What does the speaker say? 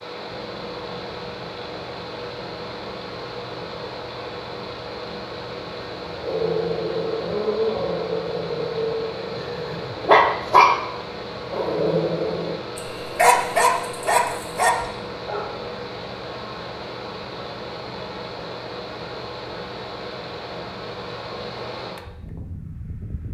(no speech)